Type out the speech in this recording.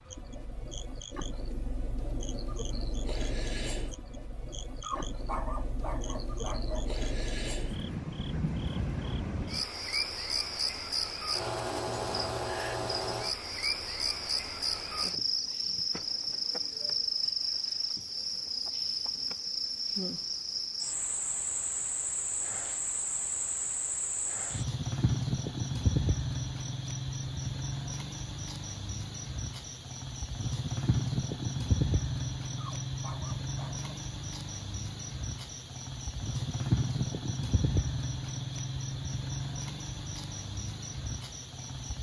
(no speech)